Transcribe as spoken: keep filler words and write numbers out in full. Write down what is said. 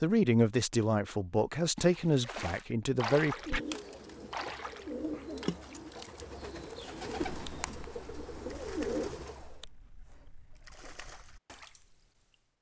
The reading of this delightful book has taken us back into the very...